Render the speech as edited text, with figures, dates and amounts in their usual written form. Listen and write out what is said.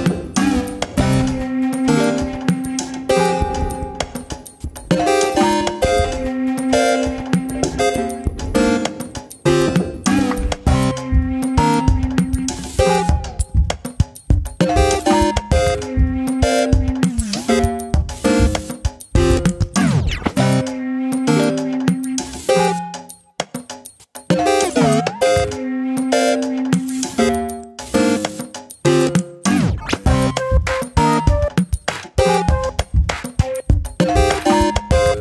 (no speech)